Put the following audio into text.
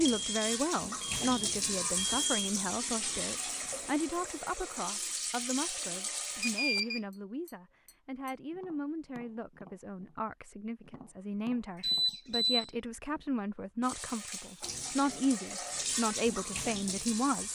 He looked very well, not as if he had been suffering in health or spirits, and he talked of Uppercross, of the Musgroves, nay, even of Louisa, and had even a momentary look of his own arch significance as he named her, but yet it was Captain Wentworth not comfortable, not easy, not able to feign that he was.